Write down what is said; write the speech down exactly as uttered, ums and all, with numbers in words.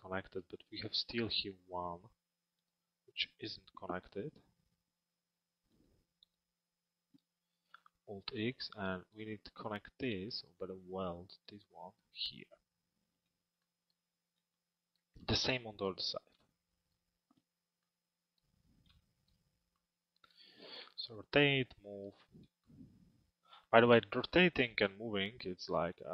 connected, but we have still here one which isn't connected. Alt X, and we need to connect this, or better weld this one here. The same on the other side. So rotate, move. By the way, rotating and moving, it's like